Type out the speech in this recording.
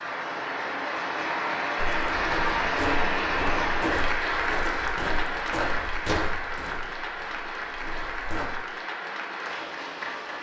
(no speech)